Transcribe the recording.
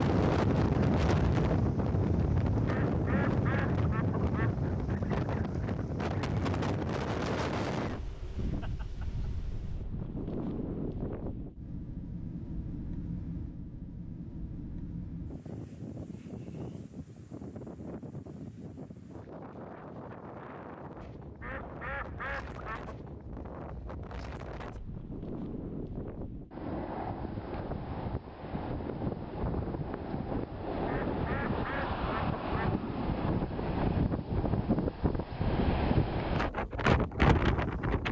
(no speech)